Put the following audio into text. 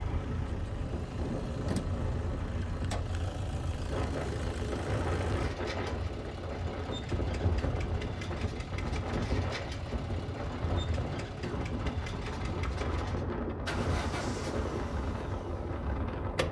(no speech)